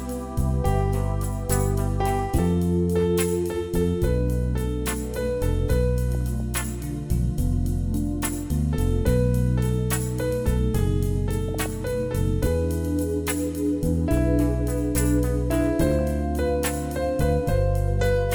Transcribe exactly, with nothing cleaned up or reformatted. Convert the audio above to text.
(no speech)